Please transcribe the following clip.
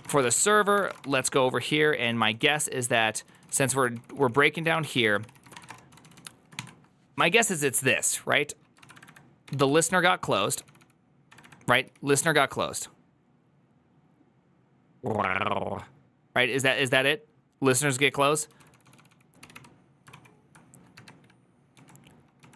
For the server, let's go over here, and my guess is that since we're breaking down here, my guess is it's this, right? The listener got closed, right? Listener got closed. Wow. Right? Is that it? Listeners get closed?